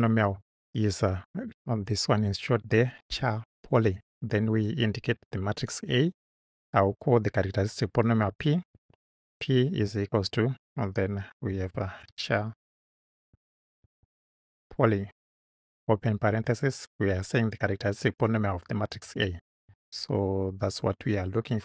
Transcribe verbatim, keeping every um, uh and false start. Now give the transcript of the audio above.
Monomial is uh, on this one is short there, char poly. Then we indicate the matrix A. I'll call the characteristic polynomial P. P is equals to, and then we have a uh, char poly. Open parenthesis, we are saying the characteristic polynomial of the matrix A. So that's what we are looking